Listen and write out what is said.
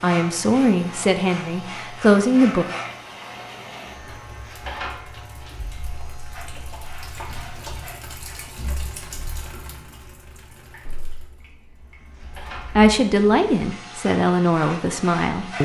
"I am sorry," said Henry, closing the book. "I should delight in," said Eleanor with a smile.